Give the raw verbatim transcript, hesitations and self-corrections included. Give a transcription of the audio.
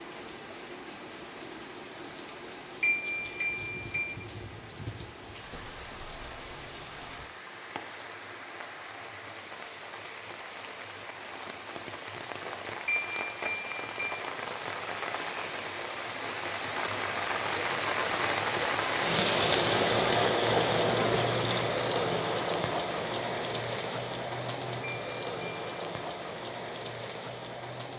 (no speech)